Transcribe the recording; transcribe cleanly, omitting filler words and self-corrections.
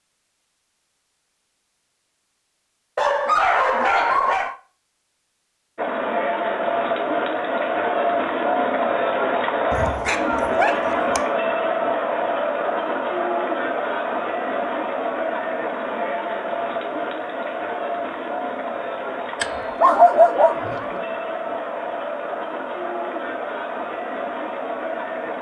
(no speech)